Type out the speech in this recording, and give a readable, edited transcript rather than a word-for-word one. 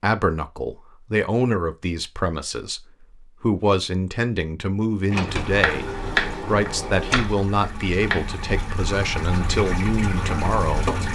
Abernuckle, the owner of these premises, who was intending to move in today, writes that he will not be able to take possession until noon tomorrow.